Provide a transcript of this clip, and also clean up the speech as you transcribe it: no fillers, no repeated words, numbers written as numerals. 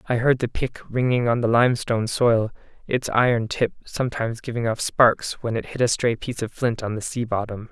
I heard the pick ringing on the limestone soil, its iron tip sometimes giving off sparks when it hit a stray piece of flint on the sea bottom.